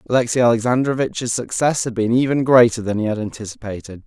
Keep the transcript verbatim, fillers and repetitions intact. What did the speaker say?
Alexei Alexandrovitch's success had been even greater than he had anticipated.